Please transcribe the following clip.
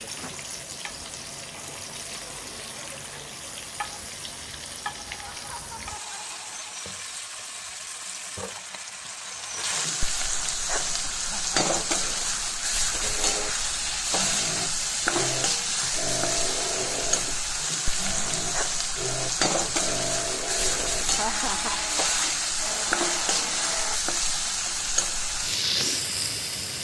(no speech)